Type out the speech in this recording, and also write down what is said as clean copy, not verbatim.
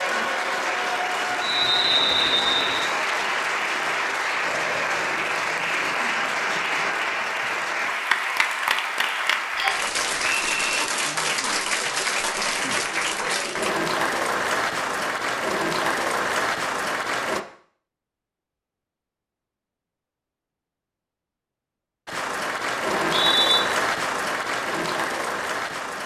(no speech)